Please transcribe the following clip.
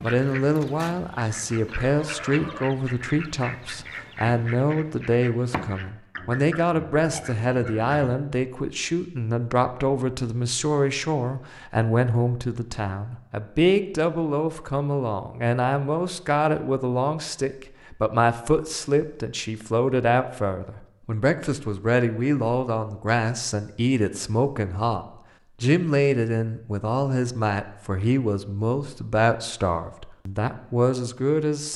But in a little while I see a pale streak over the treetops, and knowed the day was coming. When they got abreast ahead of the island, they quit shooting and dropped over to the Missouri shore and went home to the town. A big double loaf come along, and I most got it with a long stick, but my foot slipped and she floated out further. When breakfast was ready, we lolled on the grass and eat it smoking hot. Jim laid it in with all his might, for he was most about starved. That was as good as